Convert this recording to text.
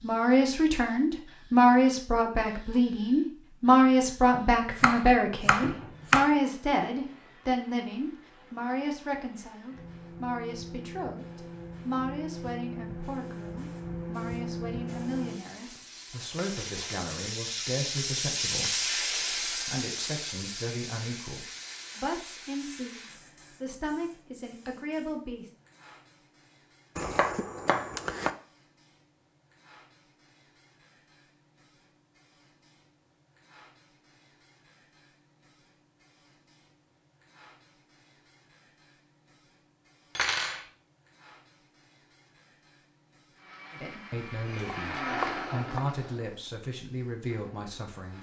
Marius returned. Marius brought back bleeding. Marius brought back from a barricade. Marius dead, then living. Marius reconciled. Marius betrothed. Marius wedding a poor girl. Marius wedding a millionairess. The slope of this gallery was scarcely perceptible, and its sections very unequal. Butts and seeds. The stomach is an agreeable beast. Made no movement, and parted lips sufficiently revealed my suffering.